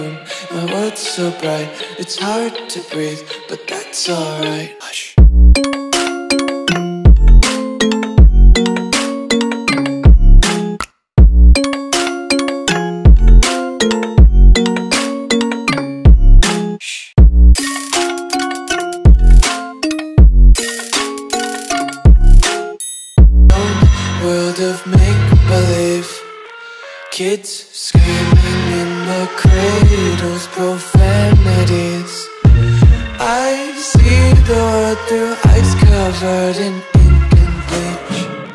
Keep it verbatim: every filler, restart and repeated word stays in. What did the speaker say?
My world's so bright, it's hard to breathe, but that's alright. Hush. World of make-believe, kids screaming in the cradles, profanities. I see the world through ice covered in ink and bleach.